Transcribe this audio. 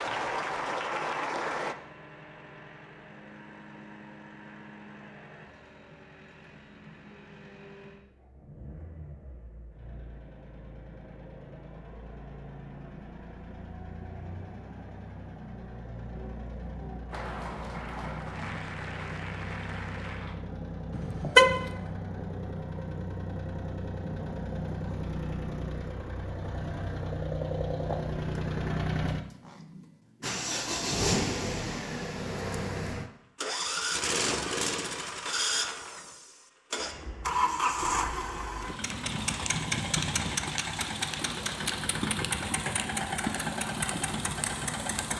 (no speech)